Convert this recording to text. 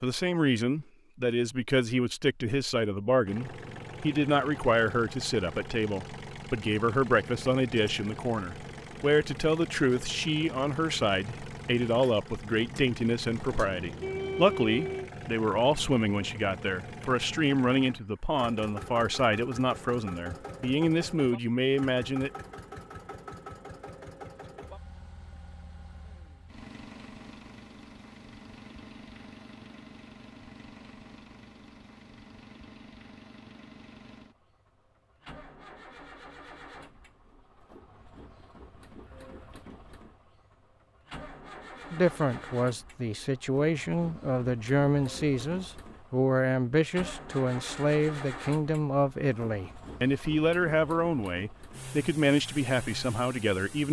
For the same reason, that is, because he would stick to his side of the bargain, he did not require her to sit up at table, but gave her breakfast on a dish in the corner, where, to tell the truth, she, on her side, ate it all up with great daintiness and propriety. Luckily, they were all swimming when she got there, for a stream running into the pond on the far side, it was not frozen there. Being in this mood, you may imagine it. Different was the situation of the German Caesars, who were ambitious to enslave the kingdom of Italy. And if he let her have her own way, they could manage to be happy somehow together, even